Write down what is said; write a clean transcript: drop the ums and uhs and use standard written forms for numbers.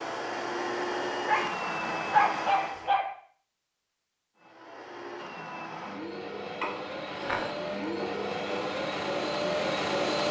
(no speech)